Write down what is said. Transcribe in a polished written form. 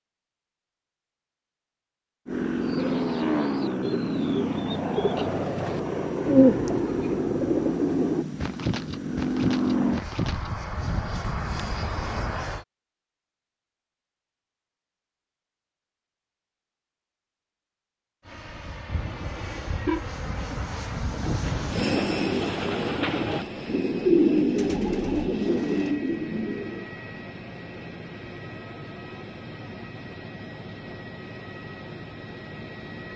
(no speech)